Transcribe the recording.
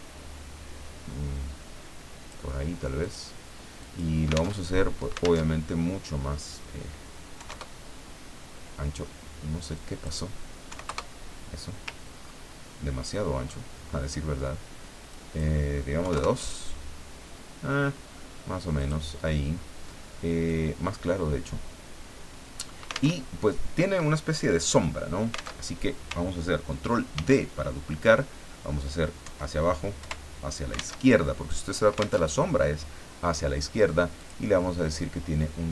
por ahí tal vez, y lo vamos a hacer pues obviamente mucho más ancho. No sé qué pasó, eso, demasiado ancho a decir verdad. Digamos de 2, más o menos ahí, más claro de hecho, y pues tiene una especie de sombra, ¿no? Así que vamos a hacer control D para duplicar, vamos a hacer hacia abajo, hacia la izquierda, porque si usted se da cuenta la sombra es hacia la izquierda, y le vamos a decir que tiene un